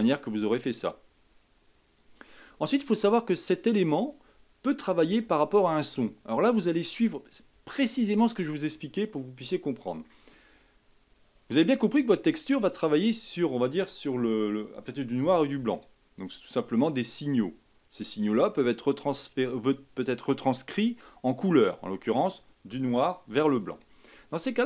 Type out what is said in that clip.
manière que vous aurez fait ça. Ensuite, il faut savoir que cet élément peut travailler par rapport à un son. Alors là, vous allez suivre précisément ce que je vous expliquais pour que vous puissiez comprendre. Vous avez bien compris que votre texture va travailler sur, on va dire, sur à partir du noir et du blanc. Donc c'est tout simplement des signaux. Ces signaux-là peuvent être retranscrits en couleur, en l'occurrence du noir vers le blanc. Dans ces cas-là,